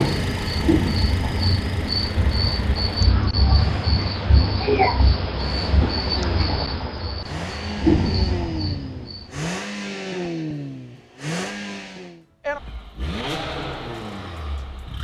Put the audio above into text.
(no speech)